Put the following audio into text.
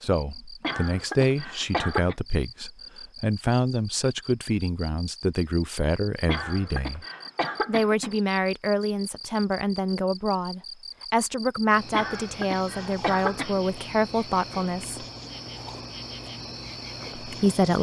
So, the next day, she took out the pigs and found them such good feeding grounds that they grew fatter every day. They were to be married early in September and then go abroad. Esterbrook mapped out the details of their bridal tour with careful thoughtfulness. He said at